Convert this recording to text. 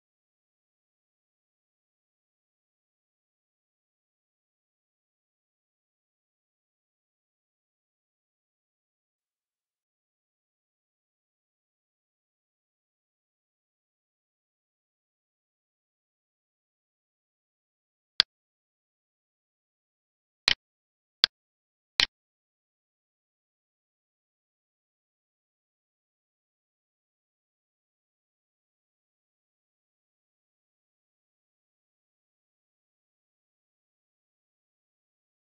(no speech)